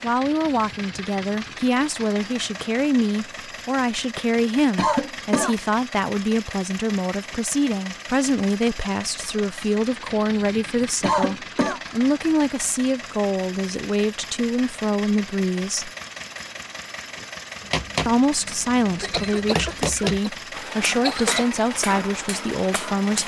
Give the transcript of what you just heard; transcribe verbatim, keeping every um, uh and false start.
While we were walking together, he asked whether he should carry me or I should carry him, as he thought that would be a pleasanter mode of proceeding. Presently they passed through a field of corn ready for the sickle, and looking like a sea of gold as it waved to and fro in the breeze. Almost silent till they reached the city, a short distance outside which was the old farmer's